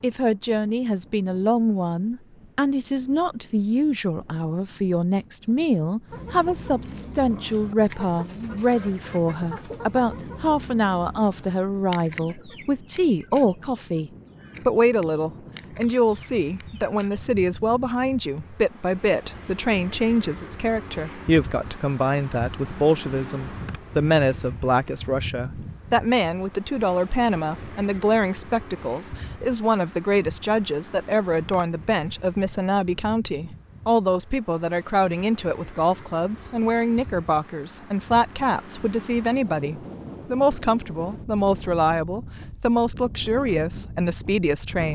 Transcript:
If her journey has been a long one, and it is not the usual hour for your next meal, have a substantial repast ready for her about half an hour after her arrival, with tea or coffee. But wait a little, and you will see that when the city is well behind you, bit by bit, the train changes its character. You've got to combine that with Bolshevism, the menace of blackest Russia. That man with the $2 Panama and the glaring spectacles is one of the greatest judges that ever adorned the bench of Missinaba County. All those people that are crowding into it with golf clubs and wearing knickerbockers and flat caps would deceive anybody. The most comfortable, the most reliable, the most luxurious, and the speediest train